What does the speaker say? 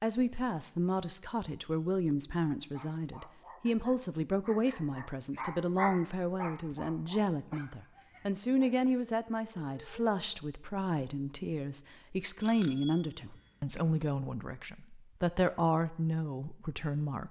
As we passed the modest cottage where William's parents resided, he impulsively broke away from my presence to bid a long farewell to his angelic mother, and soon again he was at my side, flushed with pride and tears, exclaiming in undertones, "Only go in one direction, that there are no return marks."